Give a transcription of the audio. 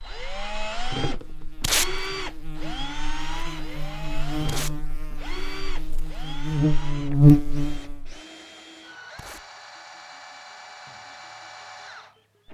(no speech)